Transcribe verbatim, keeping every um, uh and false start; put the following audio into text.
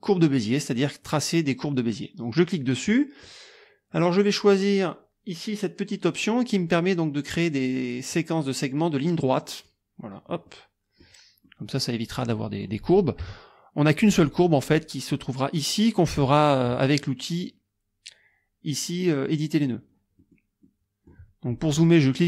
courbe de Bézier, c'est-à-dire tracer des courbes de Bézier. Donc je clique dessus. Alors je vais choisir ici cette petite option qui me permet donc de créer des séquences de segments de ligne droite. Voilà, hop. Comme ça, ça évitera d'avoir des, des courbes. On n'a qu'une seule courbe en fait qui se trouvera ici, qu'on fera avec l'outil ici euh, éditer les nœuds. Donc pour zoomer, je clique